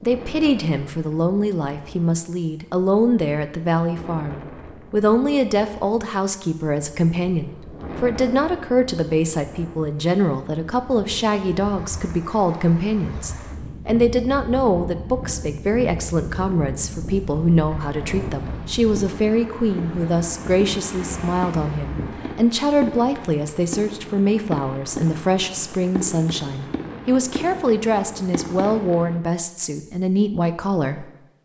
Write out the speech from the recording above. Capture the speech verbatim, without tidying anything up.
They pitied him for the lonely life he must lead alone there at the Valley Farm, with only a deaf old housekeeper as a companion, for it did not occur to the Bayside people in general that a couple of shaggy dogs could be called companions, and they did not know that books make very excellent comrades for people who know how to treat them. She was a fairy queen who thus graciously smiled on him and chattered blithely as they searched for mayflowers in the fresh spring sunshine. He was carefully dressed in his well-worn best suit and a neat white collar.